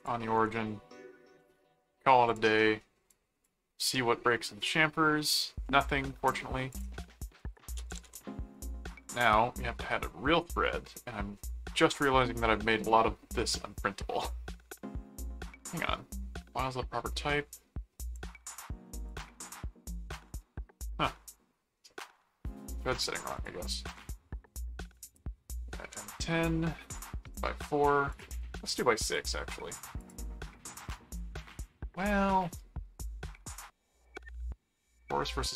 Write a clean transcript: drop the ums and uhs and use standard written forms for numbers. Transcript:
on the Origin. Call it a day. See what breaks in Champers. Nothing, fortunately. Now, we have to add a real thread, and I'm just realizing that I've made a lot of this unprintable. Hang on. Files of proper type. Huh. Thread setting wrong, I guess. M10 by 4. Let's do by 6, actually. Well... Forest versus